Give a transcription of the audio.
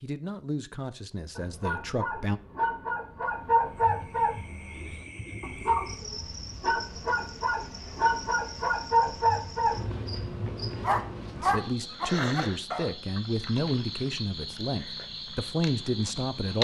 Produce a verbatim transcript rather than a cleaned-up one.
He did not lose consciousness as the truck bounced. At least two meters thick and with no indication of its length. The flames didn't stop it at all.